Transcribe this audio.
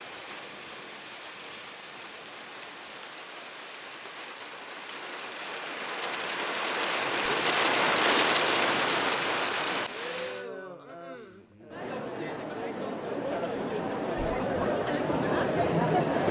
(no speech)